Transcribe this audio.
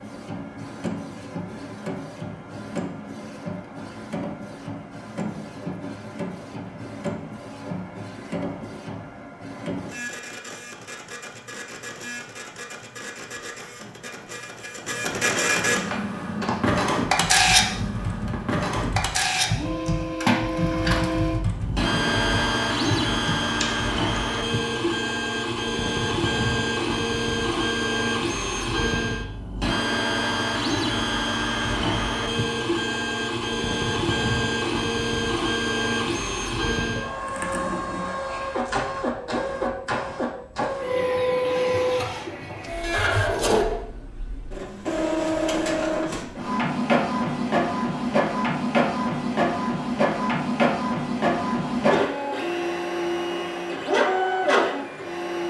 (no speech)